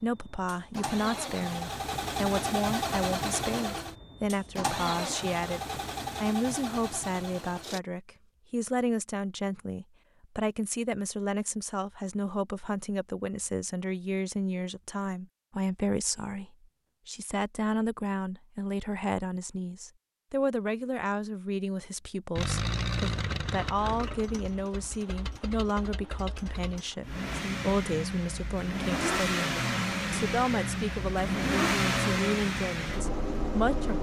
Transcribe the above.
No, Papa, you cannot spare me. And what's more, I won't be spared. Then after a pause, she added, I am losing hope sadly about Frederick. He is letting us down gently, but I can see that Mr. Lennox himself has no hope of hunting up the witnesses under years and years of time. I am very sorry. She sat down on the ground and laid her head on his knees. There were the regular hours of reading with his pupils, that all giving and no receiving would no longer be called companionship, as in the old days when Mr. Thornton came to study him. Mr. Bell might speak of a life of reading and serene enjoyment. Much of